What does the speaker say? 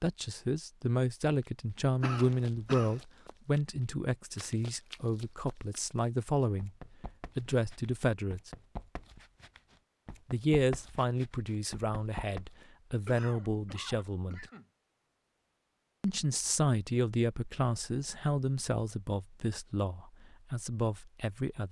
Duchesses, the most delicate and charming women in the world, went into ecstasies over couplets like the following, addressed to the Federates. The years finally produce around a head a venerable dishevelment. Ancient society of the upper classes held themselves above this law, as above every other.